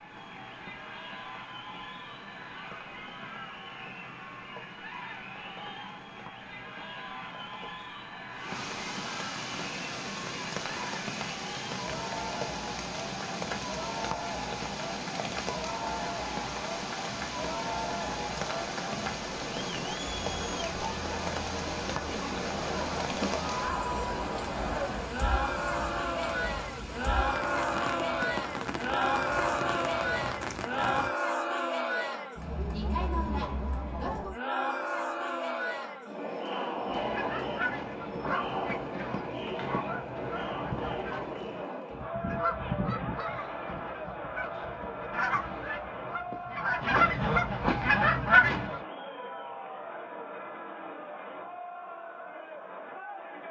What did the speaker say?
(no speech)